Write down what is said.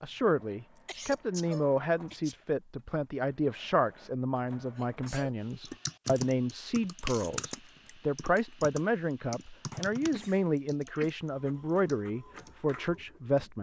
Assuredly, Captain Nemo hadn't seen fit to plant the idea of sharks in the minds of my companions by the name seed pearls. They're priced by the measuring cup and are used mainly in the creation of embroidery for church vestments.